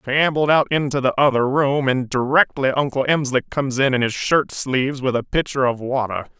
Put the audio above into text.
He ambled out into the other room, and directly Uncle Emslick comes in his shirt sleeves with a pitcher of water.